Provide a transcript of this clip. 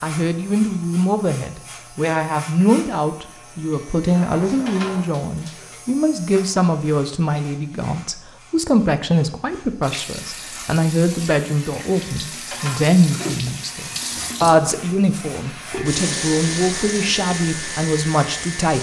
I heard you in the room overhead, where I have no doubt you are putting a little range on. You must give some of yours to my lady Gaunt, whose complexion is quite preposterous, and I heard the bedroom door open, and then you came downstairs. Bard's uniform, which had grown woefully shabby and was much too tight